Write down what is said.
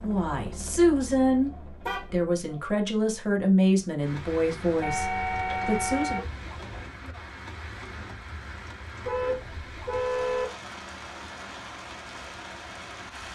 Why, Susan! There was incredulous, hurt amazement in the boy's voice. But Susan...